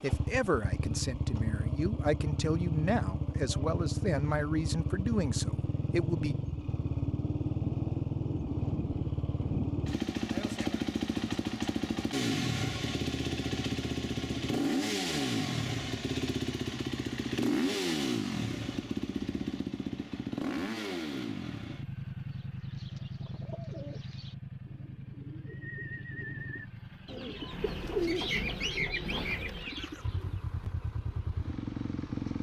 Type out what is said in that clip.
If ever I consent to marry you, I can tell you now, as well as then, my reason for doing so. It will be...